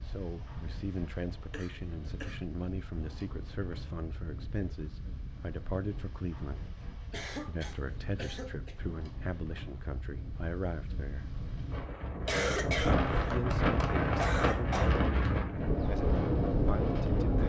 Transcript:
So, receiving transportation and sufficient money from the Secret Service fund for expenses, I departed for Cleveland. And after a tedious trip through an abolition country, I arrived there. Inside there is a violent tinted